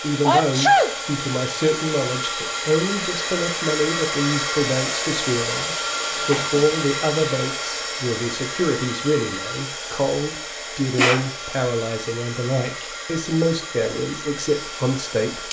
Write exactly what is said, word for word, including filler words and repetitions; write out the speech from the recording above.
even though, due to my certain knowledge, they only just enough money that they use for banks to swear on, that all the other banks where their securities really lay, cold, deadening, paralysing and the like, as in most families except one state,